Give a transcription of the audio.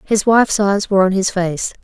His wife's eyes were on his face.